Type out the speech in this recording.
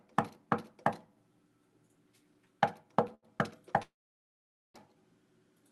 (no speech)